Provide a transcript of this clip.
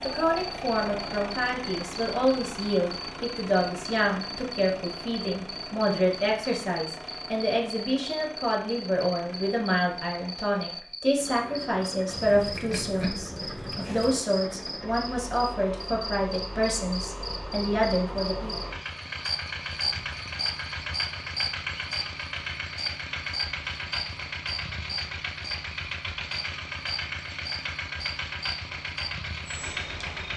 The chronic form of bronchitis will always yield, if the dog is young, to careful feeding, moderate exercise, and the exhibition of cod liver oil with a mild iron tonic. These sacrifices were of two sorts. Of those sorts, one was offered for private persons, and the other for the people.